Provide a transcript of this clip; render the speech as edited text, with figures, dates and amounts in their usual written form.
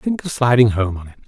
think of sliding home on it.